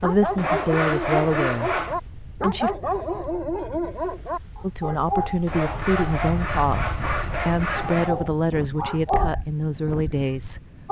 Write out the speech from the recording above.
Of this Mrs. Dale was well aware, and she to an opportunity of pleading his own cause, and spread over the letters which he had cut in those early days.